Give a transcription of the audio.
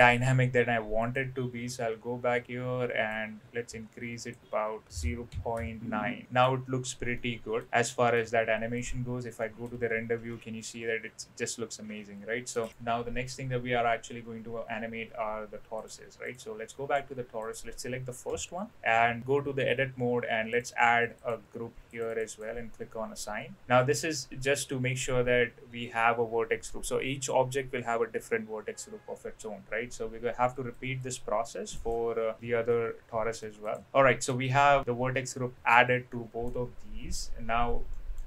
dynamic that I want it to be. So I'll go back here and let's increase it about 0.9. Now it looks pretty good as far as that animation goes. If I go to the render view, can you see that it just looks amazing, right? So now the next thing that we are actually going to animate are the toruses, right? So let's go back to the torus. Let's select the first one and go to the edit mode, and let's add a group here as well and click on assign. Now this is just to make sure that we have a vertex group. So each object will have a different vertex group of its own, right? So we will have to repeat this process for the other torus as well. All right, so we have the vertex group added to both of these, and now